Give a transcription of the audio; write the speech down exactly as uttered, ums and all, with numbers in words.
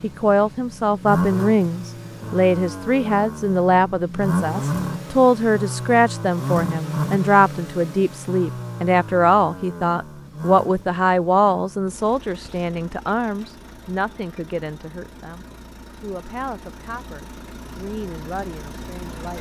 He coiled himself up in rings, laid his three heads in the lap of the princess, told her to scratch them for him, and dropped into a deep sleep. And after all, he thought, what with the high walls and the soldiers standing to arms, nothing could get in to hurt them. Through a palace of copper, green and ruddy in a strange light,